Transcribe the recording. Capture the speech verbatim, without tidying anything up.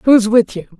Who's with you?